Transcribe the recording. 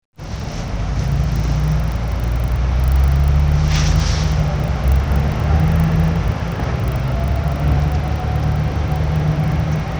(no speech)